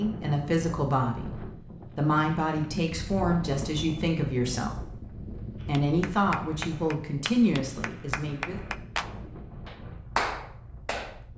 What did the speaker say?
in a physical body. The mind-body takes form just as you think of yourself, and any thought which you hold continuously is made with